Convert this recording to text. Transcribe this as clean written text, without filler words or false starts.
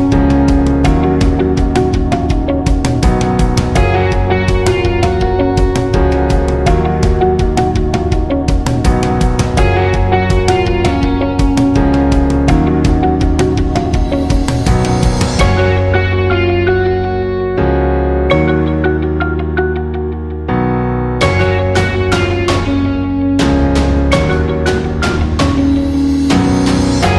(no speech)